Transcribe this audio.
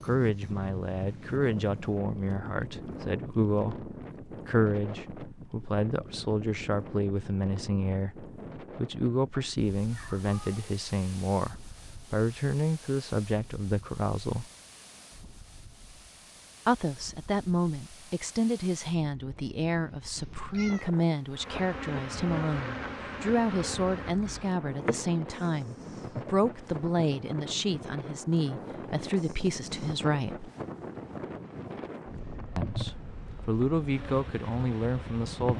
"Courage, my lad, courage ought to warm your heart," said Ugo. "Courage," replied the soldier sharply with a menacing air, which Ugo, perceiving, prevented his saying more, by returning to the subject of the carousal. Athos, at that moment, extended his hand with the air of supreme command which characterized him alone, drew out his sword and the scabbard at the same time, broke the blade in the sheath on his knee, and threw the pieces to his right. For Ludovico could only learn from the soldier